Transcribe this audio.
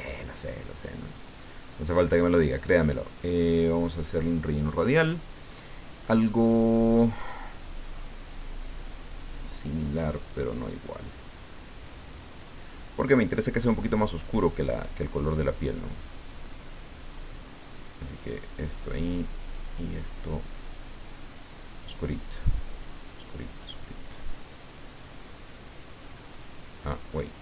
No sé. No hace falta que me lo diga, créamelo. Vamos a hacerle un relleno radial. Algo similar, pero no igual. Porque me interesa que sea un poquito más oscuro que el color de la piel, ¿no? Así que esto ahí y esto oscurito. Ah, wait.